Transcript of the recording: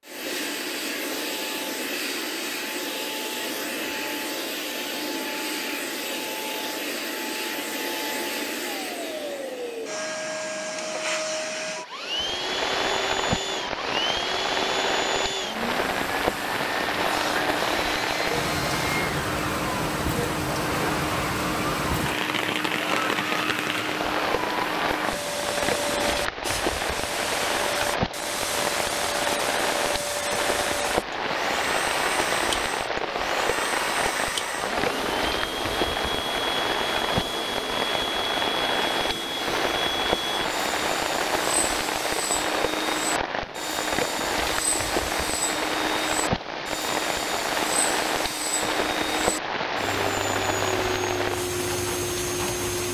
(no speech)